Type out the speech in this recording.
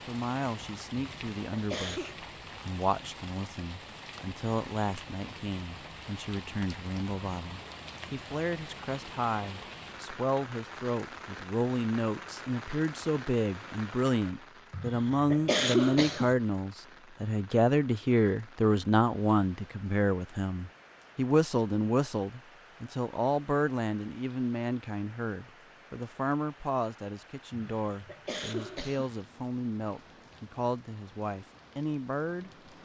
For miles she sneaked through the underbrush, and watched and listened, until at last night came, and she returned to Rainbow Bottom. He flared his crest high, swelled his throat with rolling notes, and appeared so big and brilliant that among the many cardinals that had gathered to hear there was not one to compare with him. He whistled and whistled until all birdland and even mankind heard, for the farmer paused at his kitchen door with his pails of foaming milk, and called to his wife, "Any bird?"